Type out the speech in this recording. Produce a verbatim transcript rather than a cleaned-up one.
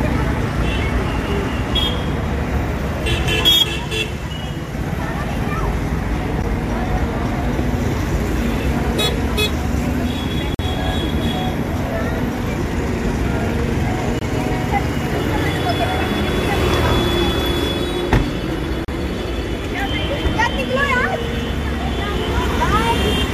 (no speech)